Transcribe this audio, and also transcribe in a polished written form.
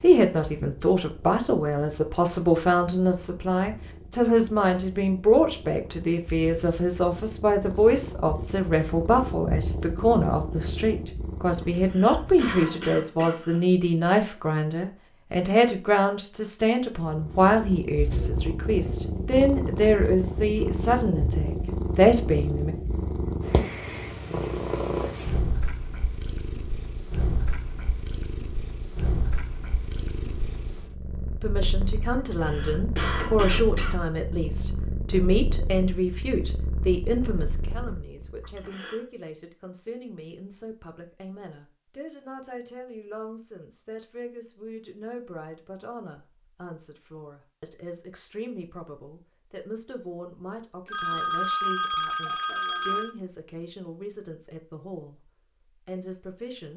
He had not even thought of Butterwell as a possible fountain of supply, till his mind had been brought back to the affairs of his office by the voice of Sir Raffle Buffle at the corner of the street. Crosby had not been treated as was the needy knife-grinder, and had a ground to stand upon while he urged his request. Then there is the sudden attack, that being the permission to come to London, for a short time at least, to meet and refute the infamous calumnies which have been circulated concerning me in so public a manner. Did not I tell you long since that Fergus wooed no bride but honour? Answered Flora. It is extremely probable that Mr. Vaughan might occupy Lashley's apartment during his occasional residence at the Hall, and his profession